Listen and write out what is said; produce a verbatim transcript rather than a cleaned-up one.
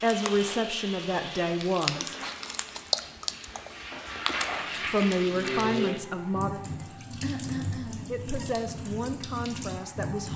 as the reception of that day was. From the refinements of modern, it possessed one contrast that was